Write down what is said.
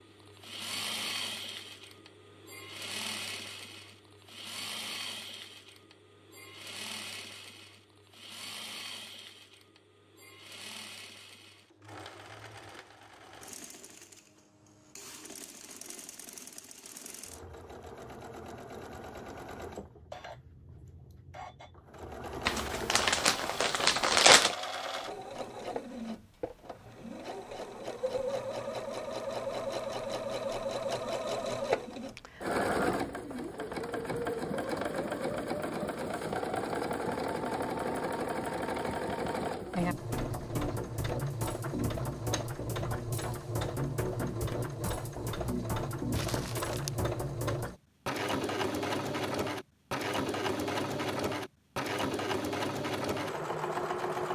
(no speech)